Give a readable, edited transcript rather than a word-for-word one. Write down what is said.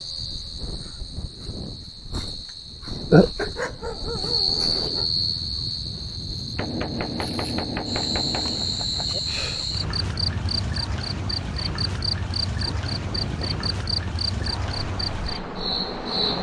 (no speech)